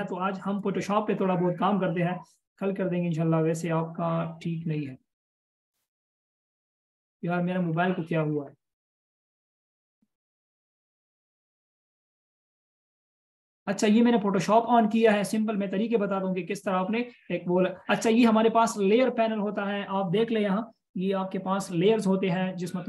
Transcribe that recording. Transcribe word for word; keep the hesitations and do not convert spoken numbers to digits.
तो आज हम फोटोशॉप पे थोड़ा बहुत काम करते हैं, कल कर देंगे इंशाल्लाह। वैसे आपका ठीक नहीं है यार, मेरा मोबाइल को क्या हुआ है? अच्छा, ये मैंने फोटोशॉप ऑन किया है। सिंपल मैं तरीके बता दूं कि किस तरह आपने एक बोल। अच्छा, ये हमारे पास लेयर पैनल होता है, आप देख ले यहाँ, ये आपके पास लेयर्स होते हैं जिसमें